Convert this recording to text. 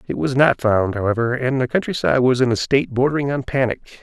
It was not found, however, and the countryside was in a state bordering on panic.